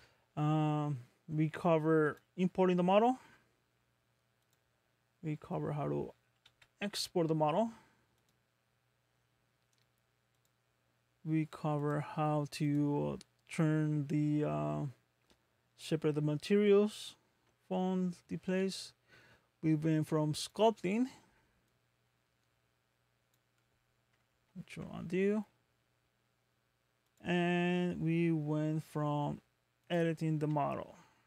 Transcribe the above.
We cover importing the model. We cover how to export the model. We cover how to turn the separate the materials from the place. We went from sculpting. Control undo. And we went from editing the model.